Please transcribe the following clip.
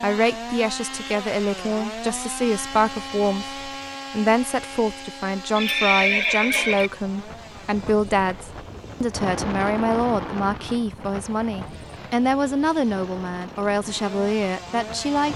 I raked the ashes together a little, just to see a spark of warmth, and then set forth to find John Fry, Jem Slocum, and Bill Dadds, and her to marry my lord, the Marquis, for his money. And there was another nobleman, or else a chevalier, that she liked